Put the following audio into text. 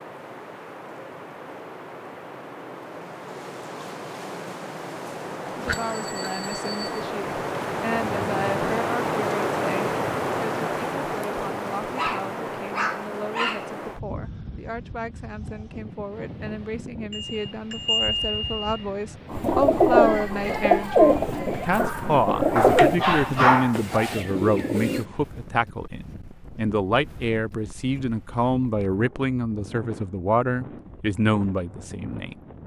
The hours will end as soon as the sheep and as I have heard our fury today, because with equal foot upon the lofty towers of kings and the lowly huts of the poor. The archwag Samson came forward, and embracing him as he had done before, said with a loud voice, "O flower of knight-errantry!" A cat's paw is a particular zone in the bite of a rope made to hook a tackle in, and the light air perceived in a calm by a rippling on the surface of the water is known by the same name.